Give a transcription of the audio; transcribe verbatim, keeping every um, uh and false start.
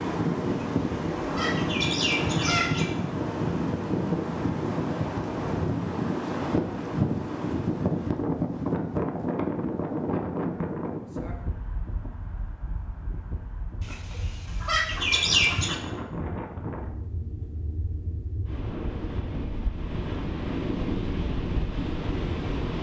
(no speech)